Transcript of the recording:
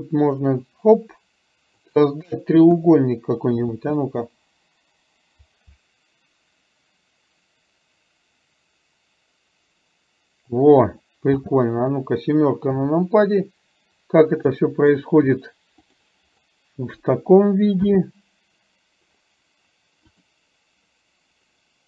Тут можно, оп, создать треугольник какой-нибудь. А ну-ка. Во, прикольно. А ну-ка, семерка на нампаде. Как это все происходит в таком виде.